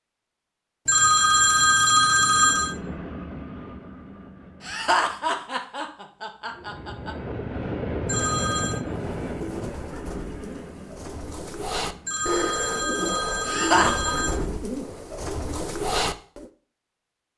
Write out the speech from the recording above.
(no speech)